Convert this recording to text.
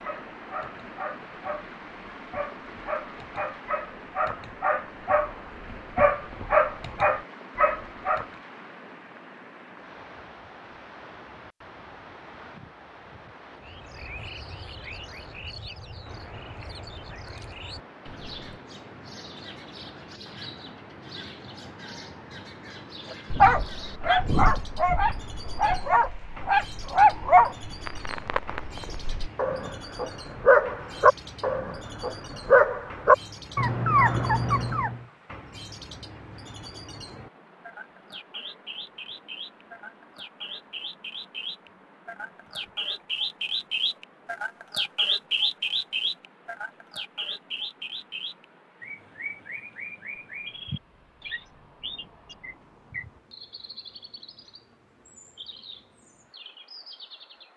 (no speech)